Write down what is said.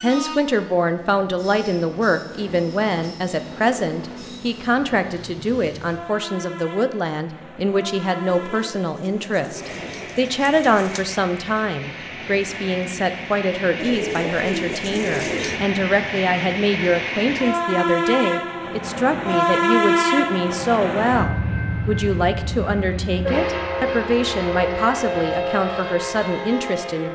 Hence Winterbourne found delight in the work even when, as at present, he contracted to do it on portions of the woodland in which he had no personal interest. They chatted on for some time, Grace being set quite at her ease by her entertainer, and directly I had made your acquaintance the other day, it struck me that you would suit me so well. Would you like to undertake it? Deprivation might possibly account for her sudden interest in